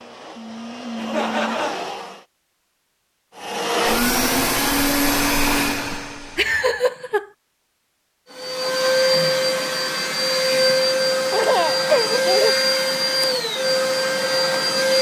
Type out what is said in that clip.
(no speech)